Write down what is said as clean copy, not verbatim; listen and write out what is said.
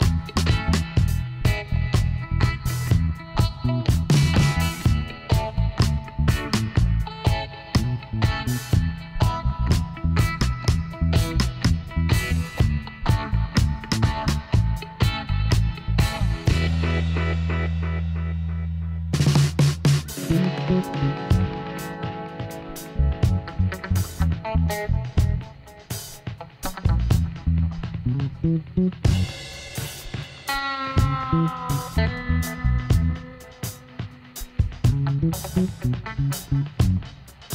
(no speech)